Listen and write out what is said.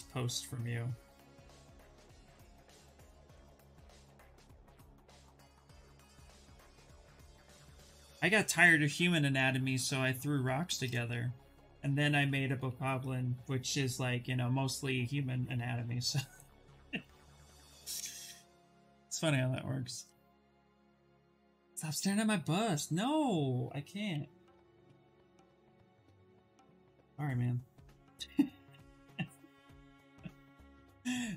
post from you. I got tired of human anatomy, so I threw rocks together. And then I made a bokoblin, which is like, you know, mostly human anatomy, so... It's funny how that works. Stop staring at my bust! No! I can't. Alright, man.